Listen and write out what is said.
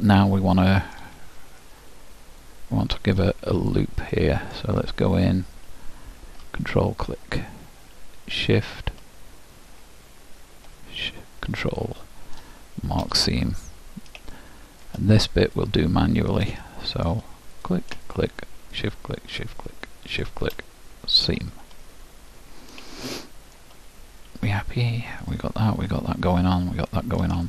now we want to give a loop here, so let's go in, control click shift, control mark seam, and this bit we'll do manually, so click click shift click shift click shift click seam. We happy? We got that going on, we got that going on.